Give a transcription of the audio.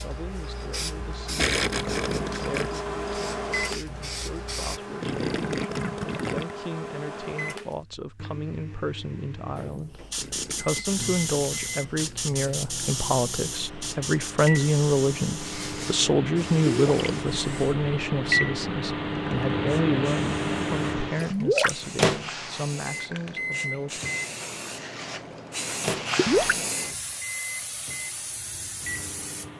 Probably is the right way to see King entertained the thoughts of coming in person into Ireland. Accustomed to indulge every chimera in politics, every frenzy in religion, the soldiers knew little of the subordination of citizens, and had only learned from apparent necessity some maxims of military.